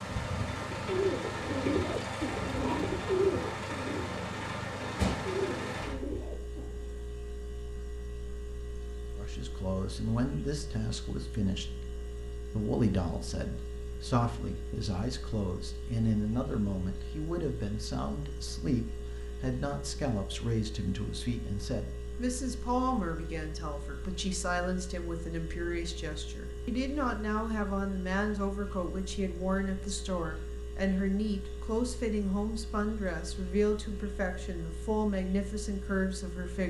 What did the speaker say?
Brushes closed, and when this task was finished, the woolly doll said softly, his eyes closed, and in another moment he would have been sound asleep had not Scallops raised him to his feet and said, "Mrs. Palmer," began Telford, but she silenced him with an imperious gesture. He did not now have on the man's overcoat which he had worn at the store, and her neat, close-fitting homespun dress revealed to perfection the full, magnificent curves of her figure.